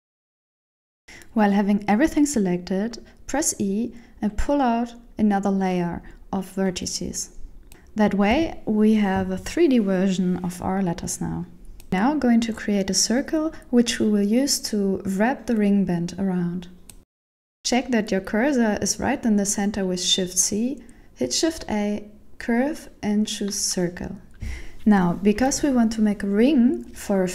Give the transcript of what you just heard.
While having everything selected, press E and pull out another layer of vertices. That way we have a 3D version of our letters now. Now going to create a circle which we will use to wrap the ring band around. Check that your cursor is right in the center with Shift-C, hit Shift-A, curve and choose circle. Now, because we want to make a ring for a